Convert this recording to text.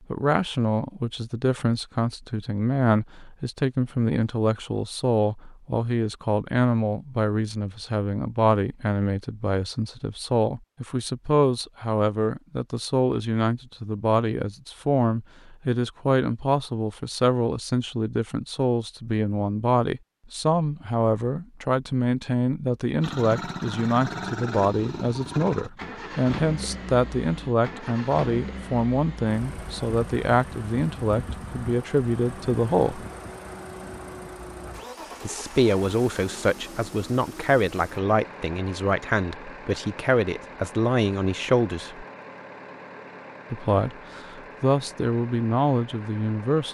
But rational, which is the difference constituting man, is taken from the intellectual soul, while he is called animal by reason of his having a body animated by a sensitive soul. If we suppose, however, that the soul is united to the body as its form, it is quite impossible for several essentially different souls to be in one body. Some, however, tried to maintain that the intellect is united to the body as its motor, and hence that the intellect and body form one thing, so that the act of the intellect could be attributed to the whole. His spear was also such as was not carried like a light thing in his right hand, but he carried it as lying on his shoulders. Replied, thus there will be knowledge of the universal